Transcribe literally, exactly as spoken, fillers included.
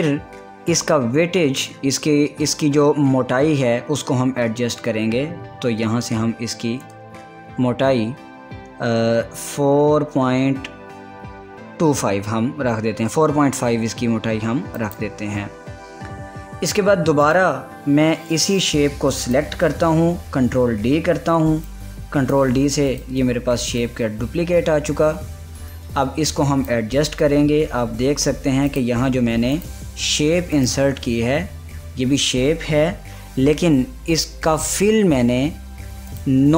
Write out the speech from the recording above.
इसका वेटेज, इसके इसकी जो मोटाई है उसको हम एडजस्ट करेंगे। तो यहाँ से हम इसकी मोटाई फोर पॉइंट टू फाइव हम रख देते हैं, फोर पॉइंट फाइव इसकी मोटाई हम रख देते हैं। इसके बाद दोबारा मैं इसी शेप को सिलेक्ट करता हूँ, कंट्रोल डी करता हूँ। कंट्रोल डी से ये मेरे पास शेप का डुप्लीकेट आ चुका। अब इसको हम एडजस्ट करेंगे। आप देख सकते हैं कि यहाँ जो मैंने शेप इंसर्ट की है ये भी शेप है, लेकिन इसका फिल मैंने नो